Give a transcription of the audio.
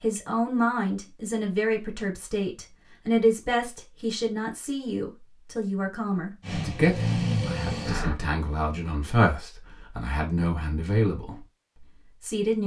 His own mind is in a very perturbed state, and it is best he should not see you till you are calmer. To get him, I had to disentangle Algernon first, and I had no hand available. Seated near